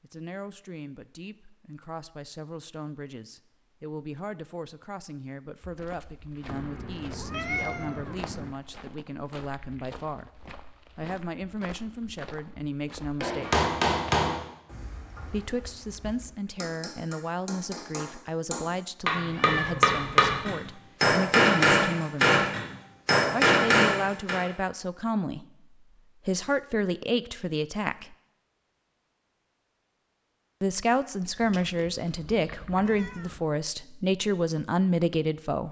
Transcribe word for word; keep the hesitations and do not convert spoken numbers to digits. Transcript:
It's a narrow stream, but deep and crossed by several stone bridges. It will be hard to force a crossing here, but further up it can be done with ease, since we outnumber Lee so much that we can overlap him by far. I have my information from Shepard, and he makes no mistake. Betwixt suspense and terror and the wildness of grief, I was obliged to lean on the headstone for support, and a giddiness came over me. Why should they be allowed to ride about so calmly? His heart fairly ached for the attack. To the scouts and skirmishers, and to Dick, wandering through the forest, nature was an unmitigated foe.